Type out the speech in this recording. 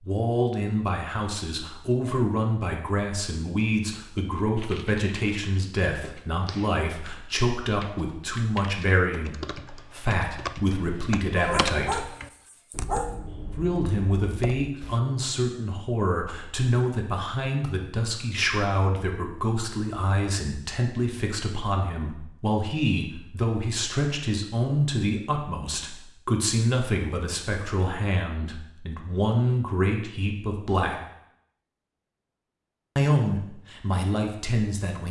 Walled in by houses, overrun by grass and weeds, the growth of vegetation's death, not life, choked up with too much burying, fat with repleted appetite. Thrilled him with a vague, uncertain horror to know that behind the dusky shroud there were ghostly eyes intently fixed upon him, while he, though he stretched his own to the utmost, could see nothing but a spectral hand and one great heap of black. My own, my life tends that way.